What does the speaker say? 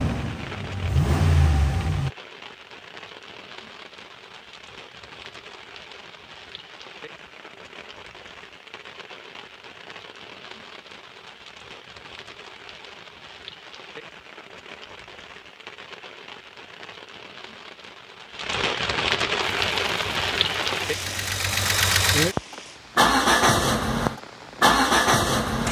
(no speech)